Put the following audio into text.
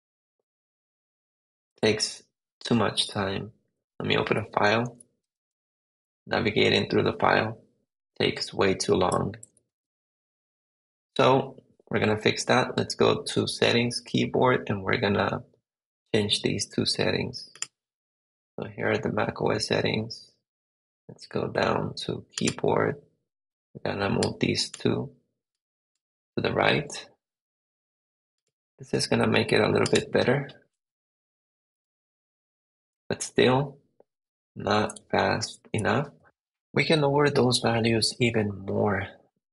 Takes too much time. Let me open a file. Navigating through the file takes way too long. So we're going to fix that. Let's go to settings, keyboard, and we're going to change these two settings. So here are the macOS settings. Let's go down to keyboard. We're going to move these two to the right. This is going to make it a little bit better, but still not fast enough. We can lower those values even more.